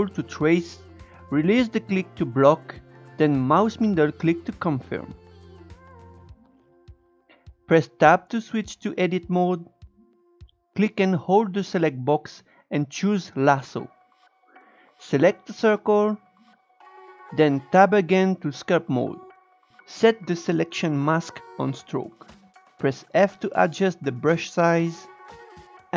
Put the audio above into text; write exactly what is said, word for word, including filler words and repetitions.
to trace, release the click to block, then mouse middle click to confirm. Press Tab to switch to edit mode. Click and hold the select box and choose Lasso. Select the circle, then tab again to sculpt mode. Set the selection mask on stroke. Press F to adjust the brush size